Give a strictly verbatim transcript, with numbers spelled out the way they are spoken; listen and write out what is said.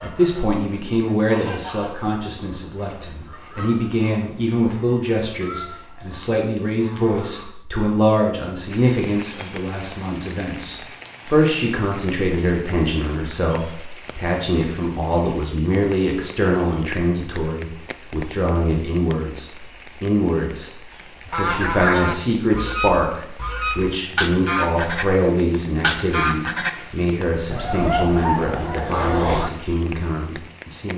At this point, he became aware that his self-consciousness had left him, and he began, even with little gestures and a slightly raised voice, to enlarge on the significance of the last month's events. First, she concentrated her attention on herself, detaching it from all that was merely external and transitory, withdrawing it inwards, inwards, until she found a secret spark, which, beneath all frailties and activities, made her a substantial member of the divine race of humankind.